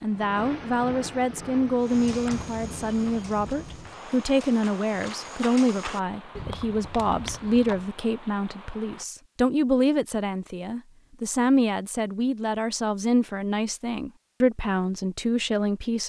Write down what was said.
"And thou, valorous redskin?" Golden Eagle inquired suddenly of Robert, who, taken unawares, could only reply that he was Bobs, leader of the Cape Mounted Police. "Don't you believe it," said Anthea. "The Psammead said we'd let ourselves in for a nice thing. £100 and 2 shilling pieces